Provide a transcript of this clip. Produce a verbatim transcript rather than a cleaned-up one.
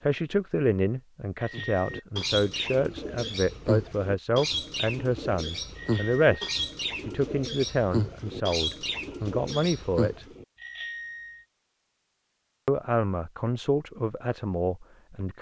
So she took the linen and cut it out and sewed shirts out of it both for herself and her son, and the rest she took into the town and sold, and got money for it. Alma, consort of Atamor, and